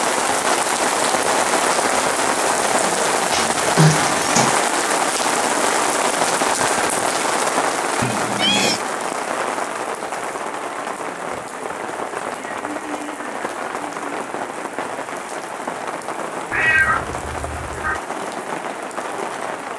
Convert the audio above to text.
(no speech)